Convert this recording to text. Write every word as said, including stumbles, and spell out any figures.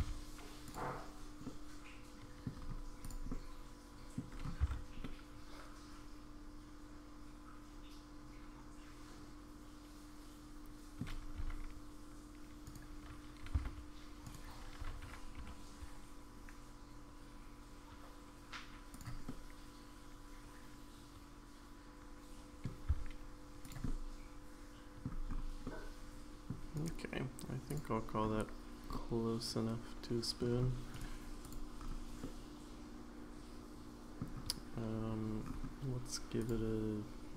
Okay, I think I'll call that close enough to a spoon. Um, let's give it a